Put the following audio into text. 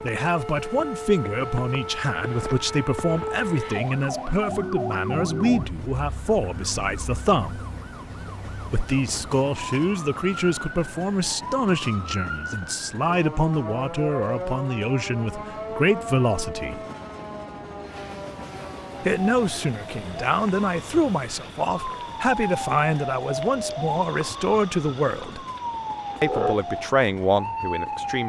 They have but one finger upon each hand with which they perform everything in as perfect a manner as we do who have 4 besides the thumb. With these skull shoes, the creatures could perform astonishing journeys and slide upon the water or upon the ocean with great velocity. It no sooner came down than I threw myself off, happy to find that I was once more restored to the world. Capable of betraying one who in extreme